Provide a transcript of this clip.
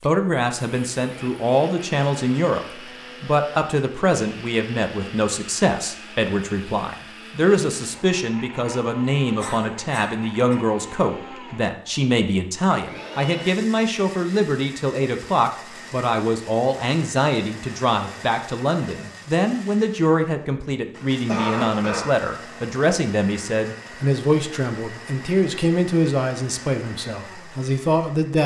Photographs have been sent through all the channels in Europe, but up to the present we have met with no success, Edwards replied. There is a suspicion because of a name upon a tab in the young girl's coat that she may be Italian. I had given my chauffeur liberty till 8 o'clock, but I was all anxiety to drive back to London. Then, when the jury had completed reading the anonymous letter, addressing them, he said, and his voice trembled, and tears came into his eyes in spite of himself, as he thought of the death